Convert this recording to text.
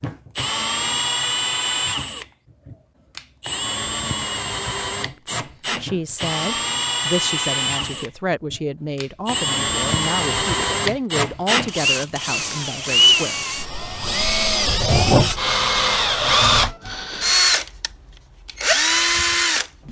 She said. This she said in answer to a threat which he had made often before and now repeated, getting rid altogether of the house in Belgrade Square.